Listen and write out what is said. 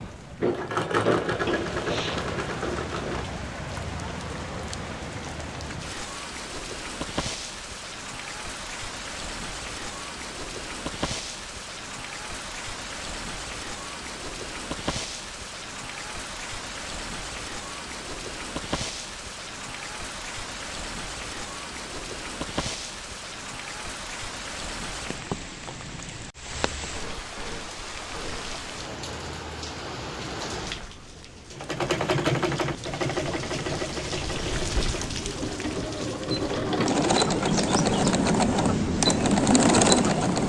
(no speech)